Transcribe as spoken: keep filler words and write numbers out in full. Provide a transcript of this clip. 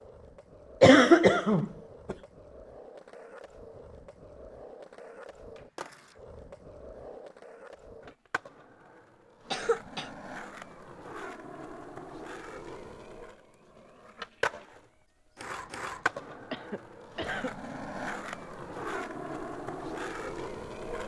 (no speech)